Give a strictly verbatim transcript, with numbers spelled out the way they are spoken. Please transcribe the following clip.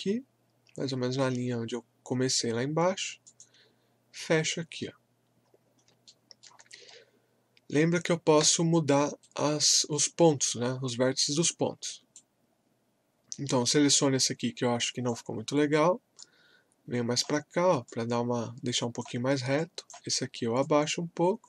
aqui, mais ou menos na linha onde eu comecei lá embaixo, fecha aqui, ó. Lembra que eu posso mudar as, os pontos, né, os vértices dos pontos. Então, seleciono esse aqui que eu acho que não ficou muito legal. Venho mais para cá, para dar uma, deixar um pouquinho mais reto. Esse aqui eu abaixo um pouco.